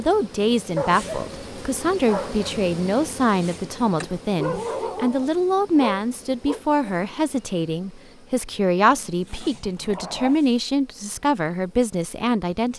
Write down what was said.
Though dazed and baffled, Cassandra betrayed no sign of the tumult within, and the little old man stood before her hesitating, his curiosity piqued into a determination to discover her business and identity.